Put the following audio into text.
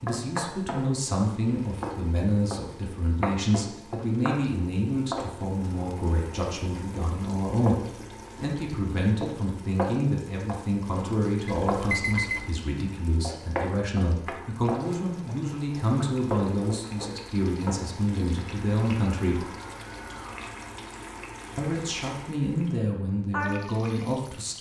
It is useful to know something of the manners of different nations, that we may be enabled to form a more correct judgment regarding our own, and be prevented from thinking that everything contrary to our customs is ridiculous and irrational, a conclusion usually come to by those whose experience has been limited to their own country. Pirates shut me in there when they were going off to